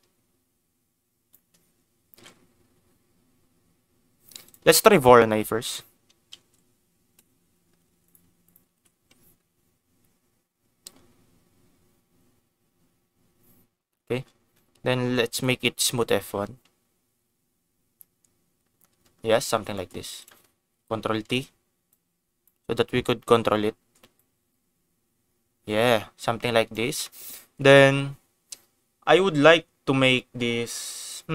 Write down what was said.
Let's try Voronoi first. Okay. Then let's make it smooth F1. Yes, something like this. Control T. So that we could control it. Yeah, something like this. Then I would like to make this